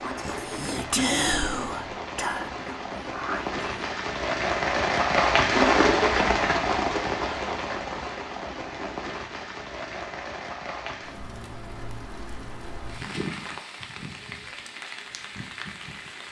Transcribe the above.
Whatever you do, don't.